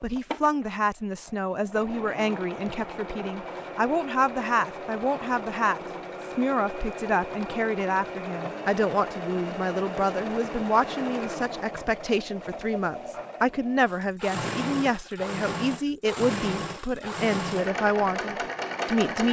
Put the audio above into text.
But he flung the hat in the snow as though he were angry, and kept repeating, "I won't have the hat, I won't have the hat." Smurov picked it up and carried it after him. "I don't want to lose my little brother who has been watching me with such expectation for 3 months. I could never have guessed, even yesterday, how easy it would be to put an end to it if I wanted.